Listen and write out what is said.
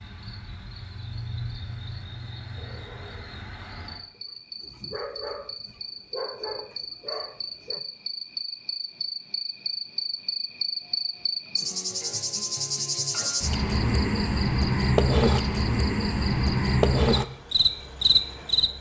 (no speech)